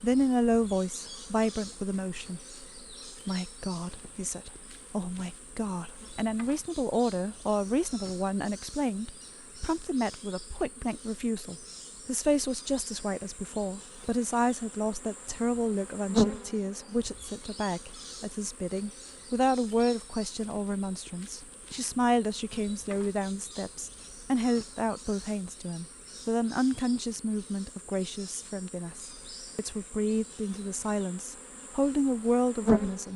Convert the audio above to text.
Then in a low voice, vibrant with emotion, "My God," he said. "Oh my God." An unreasonable order, or a reasonable one unexplained, promptly met with a point-blank refusal. His face was just as white as before, but his eyes had lost that terrible look of unshed tears which had sent her back, at his bidding, without a word of question or remonstrance. She smiled as she came slowly down the steps, and held out both hands to him, with an unconscious movement of gracious friendliness. Words were breathed into the silence, holding a world of reminiscence.